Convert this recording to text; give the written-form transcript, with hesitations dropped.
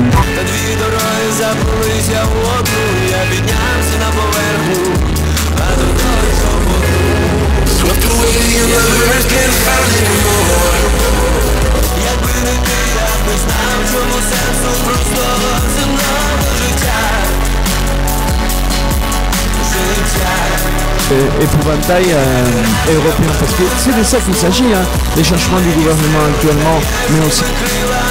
Та дві дороги заплилися в одну, я піднявся на поверхню, а до того свободу. Swept away and the birds can't find anymore. Якби не ти, я б не знав, чому сенсу простого земного життя. Épouvantail européen, parce que c'est de ça qu'il s'agit, hein, les changements du gouvernement actuellement, mais aussi